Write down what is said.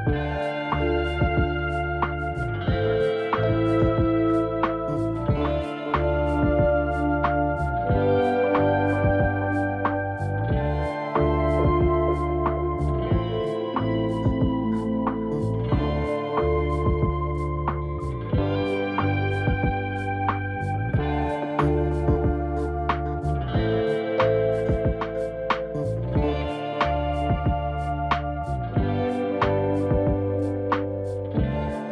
(no speech)